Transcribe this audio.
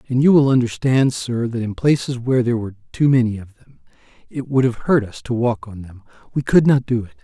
And you will understand, sir, that in places where there were too many of them, it would have hurt us to walk on them. We could not do it.